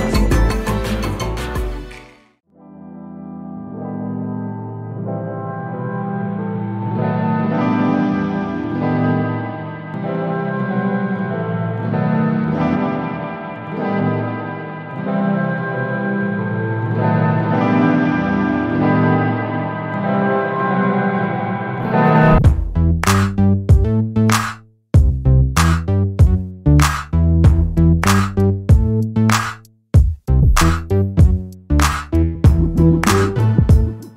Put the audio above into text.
(no speech)